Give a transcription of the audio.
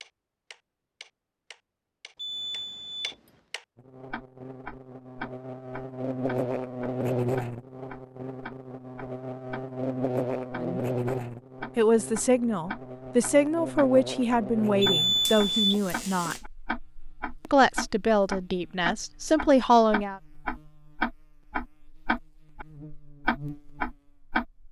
It was the signal for which he had been waiting, though he knew it not. Neglects to build a deep nest, simply hollowing out